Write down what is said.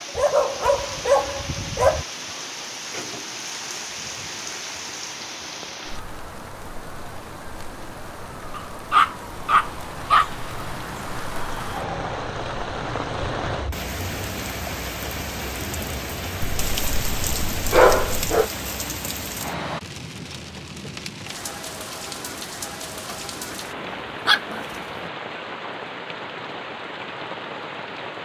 (no speech)